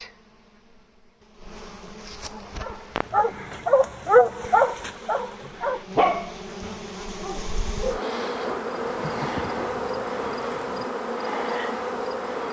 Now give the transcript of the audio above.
(no speech)